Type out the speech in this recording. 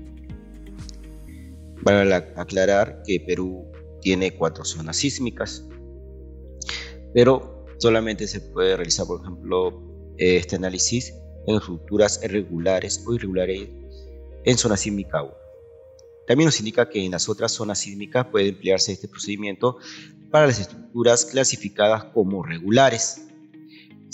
Vale aclarar que Perú tiene 4 zonas sísmicas, pero solamente se puede realizar, por ejemplo, este análisis en estructuras irregulares o irregulares en zona sísmica 1. También nos indica que en las otras zonas sísmicas puede emplearse este procedimiento para las estructuras clasificadas como regulares.